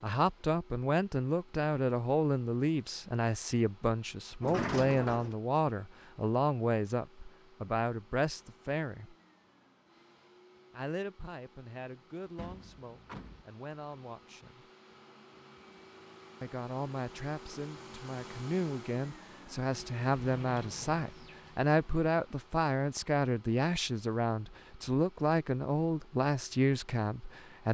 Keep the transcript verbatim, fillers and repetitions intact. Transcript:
I hopped up and went and looked out at a hole in the leaves, and I see a bunch of smoke layin' on the water a long ways up, about abreast the ferry. I lit a pipe and had a good long smoke and went on watchin'. I got all my traps into my canoe again so as to have them out of sight, and I put out the fire and scattered the ashes around to look like an old last year's camp, and